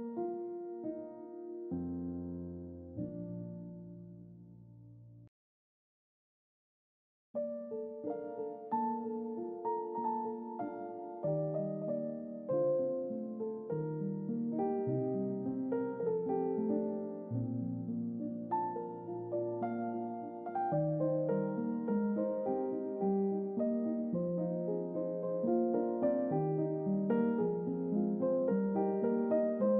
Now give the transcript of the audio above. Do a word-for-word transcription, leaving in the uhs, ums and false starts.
(no speech)